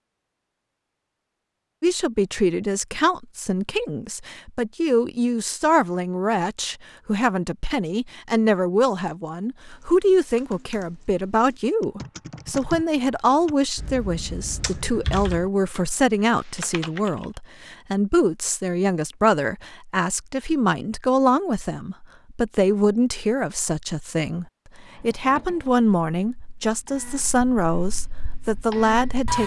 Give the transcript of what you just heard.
We shall be treated as counts and kings, but you starveling wretch, who haven't a penny and never will have one, who do you think will care a bit about you?" So when they had all wished their wishes, the 2 elder were for setting out to see the world, and Boots, their youngest brother, asked if he mightn't go along with them, but they wouldn't hear of such a thing. It happened one morning, just as the sun rose, that the lad had taken